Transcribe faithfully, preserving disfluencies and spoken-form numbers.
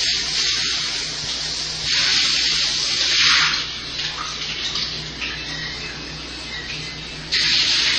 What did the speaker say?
(no speech)